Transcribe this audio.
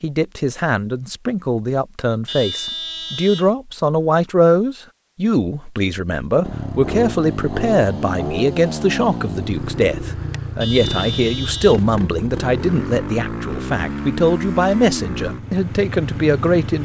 He dipped his hand and sprinkled the upturned face. "Dewdrops on a white rose? You, please remember, were carefully prepared by me against the shock of the Duke's death, and yet I hear you still mumbling that I didn't let the actual fact be told you by a messenger, taken to be a great